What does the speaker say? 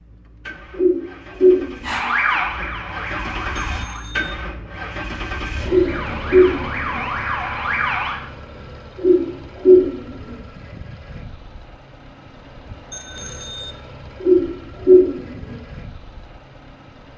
(no speech)